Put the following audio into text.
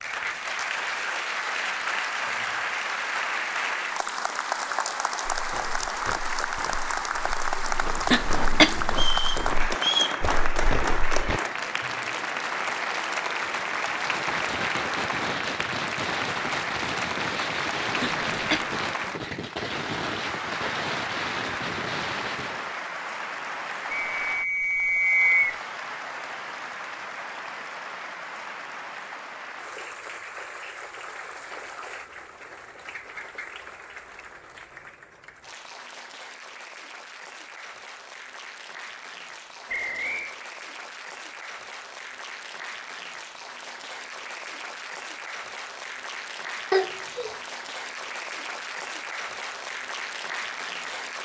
(no speech)